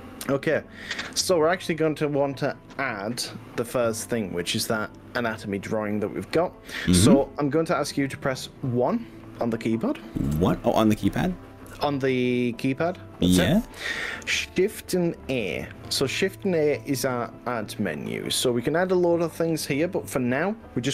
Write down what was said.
Okay, so we're actually going to want to add the first thing, which is that anatomy drawing that we've got. So I'm going to ask you to press 1 on the keyboard. What? Oh, on the keypad? On the keypad. That's it. Shift and A. So Shift and A is our add menu. So we can add a load of things here, but for now, we just